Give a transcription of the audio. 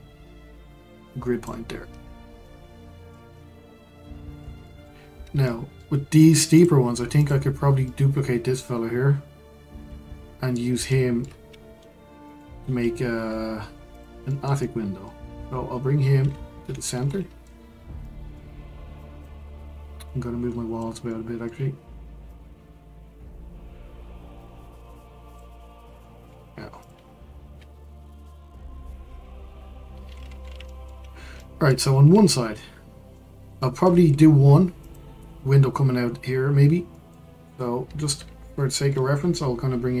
grid point there. Now, with these steeper ones, I think I could probably duplicate this fella here and use him to make an attic window. So I'll bring him to the center. I'm going to move my walls about a bit actually. Now. Right, so on one side, I'll probably do one window coming out here maybe. So just for the sake of reference, I'll kind of bring